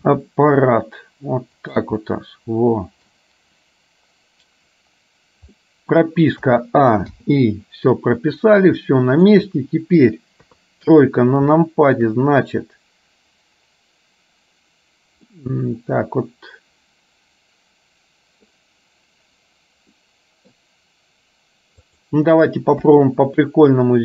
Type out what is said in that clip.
аппарат. Вот так вот аж. Во. Прописка А и все прописали, все на месте. Теперь тройка на нампаде, значит. Так вот. Ну давайте попробуем по прикольному